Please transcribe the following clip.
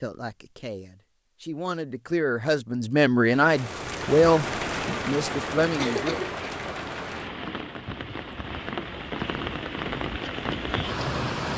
felt like a cad. She wanted to clear her husband's memory, and well, Mr. Fleming was...